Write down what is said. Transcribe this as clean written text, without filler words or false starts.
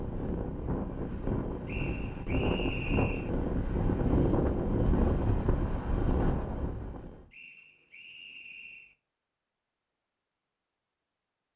(no speech)